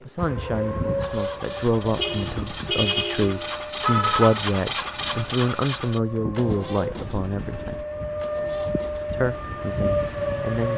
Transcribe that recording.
The sun shining through the smoke that drove up from the tops of the trees seemed blood red and threw an unfamiliar lurid light upon everything. Turf was in, and then